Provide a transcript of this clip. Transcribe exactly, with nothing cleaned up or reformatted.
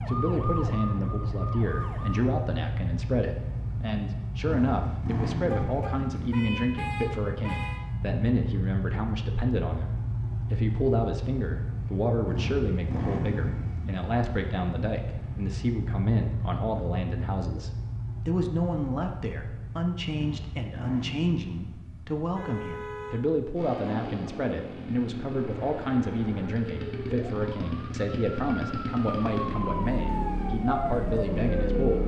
So Billy put his hand in the bull's left ear and drew out the napkin and spread it. And sure enough, it was spread with all kinds of eating and drinking fit for a king. That minute he remembered how much depended on him. If he pulled out his finger, the water would surely make the hole bigger, and at last break down the dike, and the sea would come in on all the land and houses. There was no one left there, unchanged and unchanging, to welcome him. But Billy pulled out the napkin and spread it, and it was covered with all kinds of eating and drinking, fit for a king. Said he had promised, come what might, come what may, he'd not part Billy begging his bull.